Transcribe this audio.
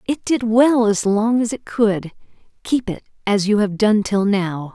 It did well as long as it could. Keep it as you have done till now.